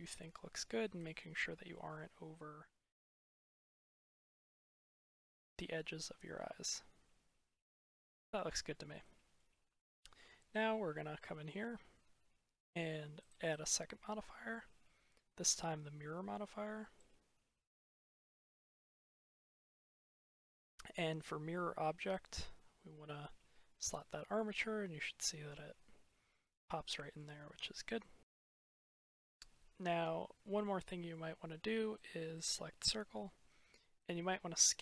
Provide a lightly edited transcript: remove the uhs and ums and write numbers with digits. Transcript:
you think looks good and making sure that you aren't over the edges of your eyes. That looks good to me. Now we're going to come in here and add a second modifier, this time the mirror modifier. And for mirror object, we want to slot that armature, and you should see that it pops right in there, which is good. Now, one more thing you might want to do is select circle, and you might want to scale